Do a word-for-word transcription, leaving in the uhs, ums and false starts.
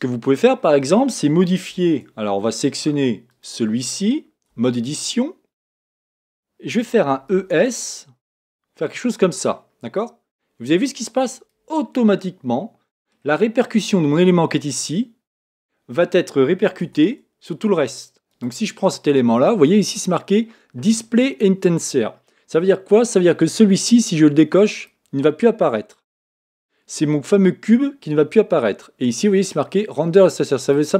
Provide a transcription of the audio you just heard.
que vous pouvez faire par exemple, c'est modifier. Alors on va sélectionner celui-ci, mode édition. Je vais faire un E S, faire quelque chose comme ça, d'accord? Vous avez vu ce qui se passe? Automatiquement, la répercussion de mon élément qui est ici va être répercutée sur tout le reste. Donc si je prends cet élément-là, vous voyez ici c'est marqué Display Enhancer. Ça veut dire quoi? Ça veut dire que celui-ci, si je le décoche, il ne va plus apparaître. C'est mon fameux cube qui ne va plus apparaître. Et ici, vous voyez, c'est marqué Render Accessor. Ça veut